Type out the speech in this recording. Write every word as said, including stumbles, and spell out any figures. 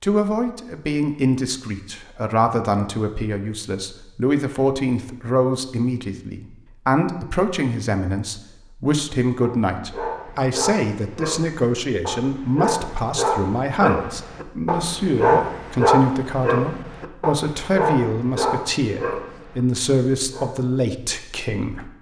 To avoid being indiscreet, rather than to appear useless, Louis the fourteenth rose immediately, and, approaching His Eminence, wished him good night. "I say that this negotiation must pass through my hands." "Monsieur," continued the cardinal, "was a Treville musketeer in the service of the late king."